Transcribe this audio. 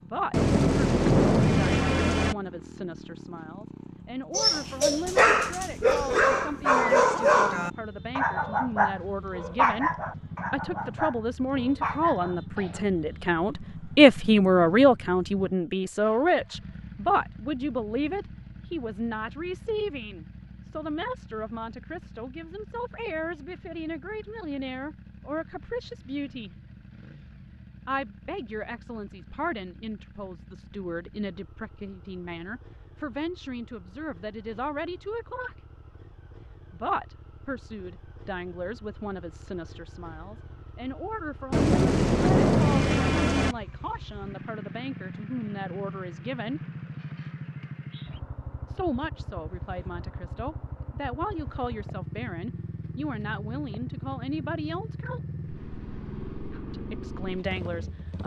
But one of his sinister smiles, an order for unlimited credit calls for something like part of the banker to whom that order is given. I took the trouble this morning to call on the pretended count. If he were a real count, he wouldn't be so rich. But, would you believe it? He was not receiving. So the master of Monte Cristo gives himself airs befitting a great millionaire or a capricious beauty. I beg your excellency's pardon, interposed the steward in a deprecating manner, for venturing to observe that it is already 2 o'clock. But, pursued Danglars with one of his sinister smiles, an order for unlimited credit calls for something like caution on the part of the banker to whom that order is given. So much so, replied Monte Cristo, that while you call yourself baron, you are not willing to call anybody else count, exclaimed Danglars.